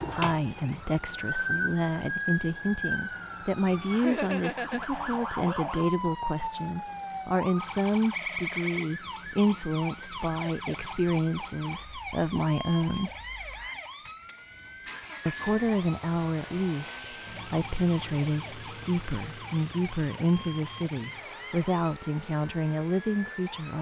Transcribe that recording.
I am dexterously led into hinting that my views on this difficult and debatable question are in some degree influenced by experiences of my own. A quarter of an hour at least, I penetrated deeper and deeper into the city without encountering a living creature